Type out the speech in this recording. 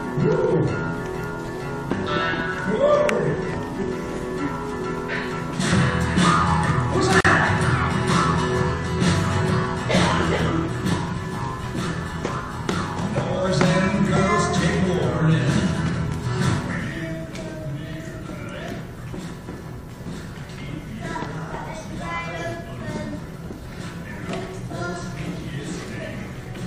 (no speech)